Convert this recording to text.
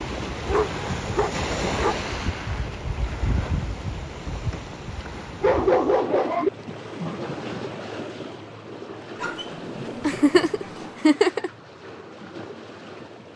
(no speech)